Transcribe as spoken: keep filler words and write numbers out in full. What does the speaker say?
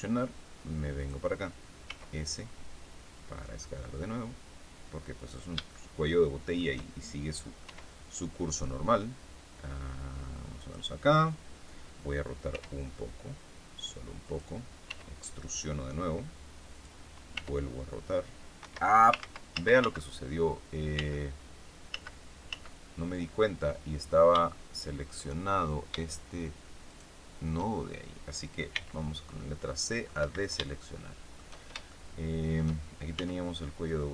Me vengo para acá, S para escalar de nuevo, porque pues es un cuello de botella y, y sigue su, su curso normal. Ah, vamos a vernos acá, voy a rotar un poco, solo un poco, extrusiono de nuevo, vuelvo a rotar. Ah, vea lo que sucedió, eh, no me di cuenta y estaba seleccionado este nodo de ahí, así que vamos con letra C a deseleccionar. Eh, aquí teníamos el cuello de